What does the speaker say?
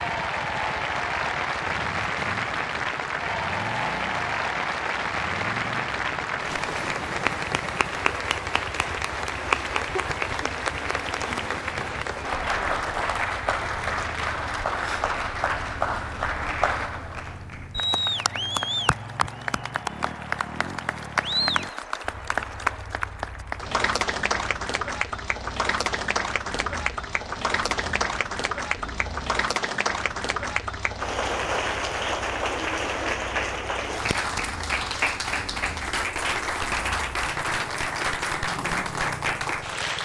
(no speech)